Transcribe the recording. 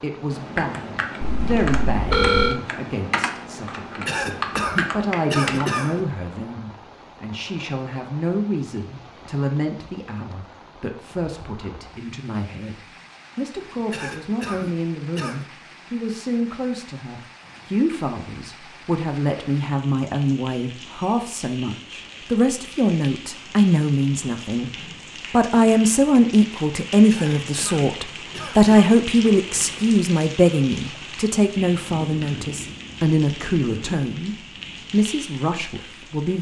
It was bad, very bad, against such a creature. But I did not know her then, and she shall have no reason to lament the hour that first put it into my head. Mr. Crawford was not only in the room, he was soon close to her. You fathers would have let me have my own way half so much. The rest of your note I know means nothing, but I am so unequal to anything of the sort that I hope you will excuse my begging you to take no farther notice. And in a cooler tone, Mrs. Rushworth will be